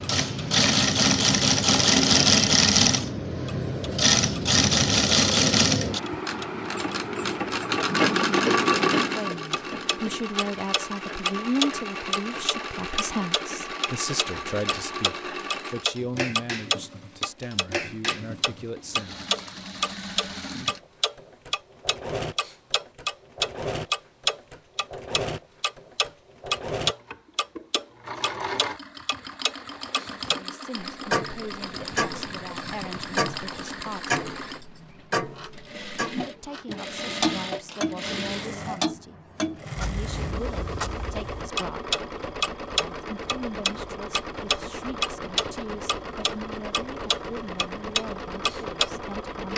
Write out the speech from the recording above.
You should wait outside the pavilion till the Caliph should clap his hands." The sister tried to speak, but she only managed to stammer a few inarticulate sounds. Interposing request without arrangements with his partner. Taking off such bribes there was no dishonesty, and he should willingly take this bribe. Both in calling their mistress with shrieks and tears, but in readily acquitting them below by force and